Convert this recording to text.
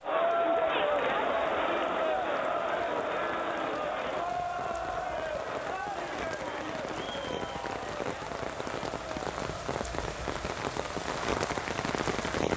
(no speech)